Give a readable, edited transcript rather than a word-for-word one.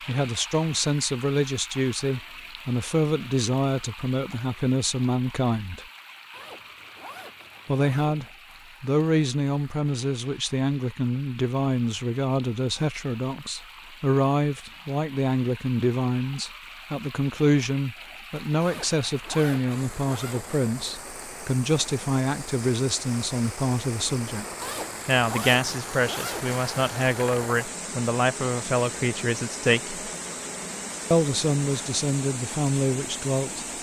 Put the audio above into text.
He had a strong sense of religious duty and a fervent desire to promote the happiness of mankind. For they had, though reasoning on premises which the Anglican divines regarded as heterodox, arrived, like the Anglican divines, at the conclusion that no excess of tyranny on the part of a prince can justify active resistance on the part of a subject. Now, the gas is precious. We must not haggle over it when the life of a fellow creature is at stake. The elder son was descended the family which dwelt